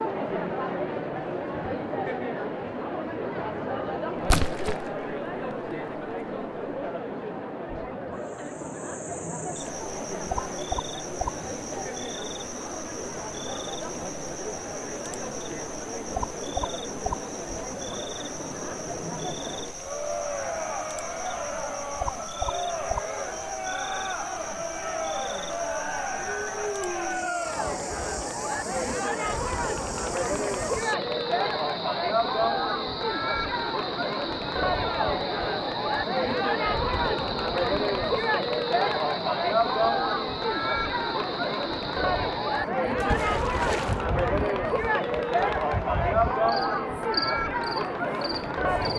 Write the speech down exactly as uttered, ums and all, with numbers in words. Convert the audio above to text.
Here I go.